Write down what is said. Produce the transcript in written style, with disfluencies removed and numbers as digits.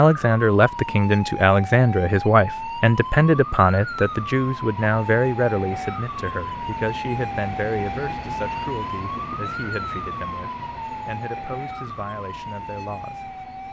Alexander left the kingdom to Alexandra his wife, and depended upon it that the Jews would now very readily submit to her, because she had been very averse to such cruelty as he had treated them with, and had opposed his violation of their laws.